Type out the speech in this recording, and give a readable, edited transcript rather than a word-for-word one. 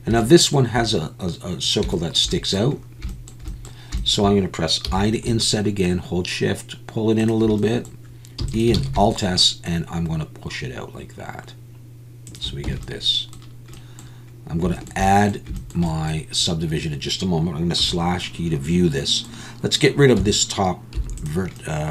And now this one has a circle that sticks out. So I'm going to press I to inset again, hold Shift, pull it in a little bit, E and Alt S, and I'm going to push it out like that. So we get this. I'm going to add my subdivision in just a moment. I'm going to slash key to view this. Let's get rid of this top